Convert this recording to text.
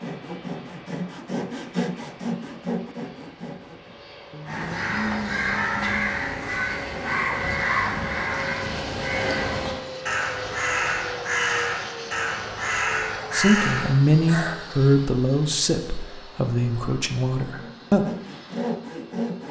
Sinking, and Minnie heard the low sip of the encroaching water.